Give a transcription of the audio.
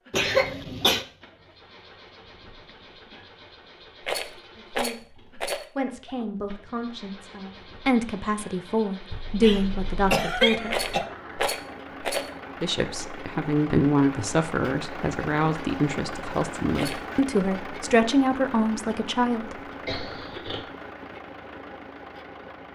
Whence came both conscience of and capacity for doing what the doctor told her. Bishop's having been one of the sufferers has aroused the interest of Helstonleigh. To her, stretching out her arms like a child.